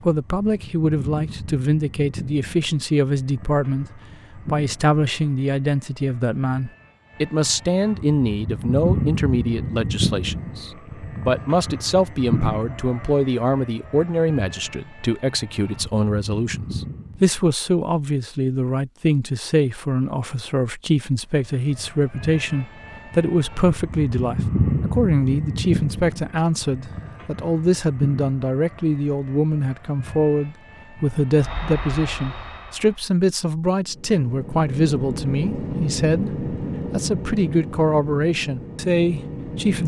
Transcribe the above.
For the public, he would have liked to vindicate the efficiency of his department by establishing the identity of that man. It must stand in need of no intermediate legislations, but must itself be empowered to employ the arm of the ordinary magistrate to execute its own resolutions. This was so obviously the right thing to say for an officer of Chief Inspector Heat's reputation that it was perfectly delightful. Accordingly, the Chief Inspector answered that all this had been done directly the old woman had come forward with her deposition. "Strips and bits of bright tin were quite visible to me," he said. "That's a pretty good corroboration. Say, Chief